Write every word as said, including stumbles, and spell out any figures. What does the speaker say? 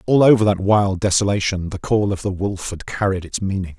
All over that wild desolation, the call of the wolf had carried its meaning.